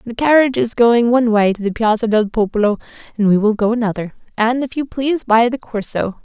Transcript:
The carriage is going one way to the Piazza del Popolo, and we will go another. And, if you please, by the Corso.